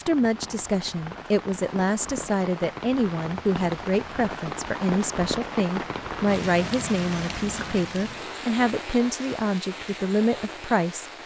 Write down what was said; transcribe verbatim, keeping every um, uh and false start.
After much discussion, it was at last decided that anyone who had a great preference for any special thing might write his name on a piece of paper and have it pinned to the object with the limit of price